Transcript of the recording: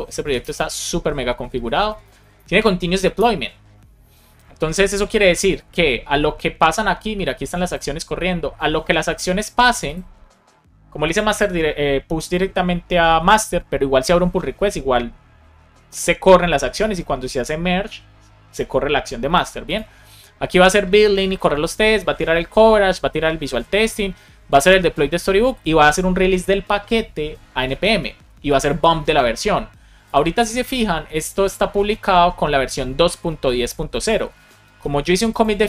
Este proyecto está súper mega configurado. Tiene continuous deployment. Entonces eso quiere decir que a lo que pasan aquí, mira, aquí están las acciones corriendo. A lo que las acciones pasen, como le dice push directamente a master, pero igual se abre un pull request, igual se corren las acciones y cuando se hace merge, se corre la acción de master, ¿bien? Aquí va a hacer building y correr los tests, va a tirar el coverage, va a tirar el visual testing, va a hacer el deploy de Storybook y va a hacer un release del paquete a NPM y va a hacer bump de la versión. Ahorita si se fijan, esto está publicado con la versión 2.10.0. Como yo hice un commit de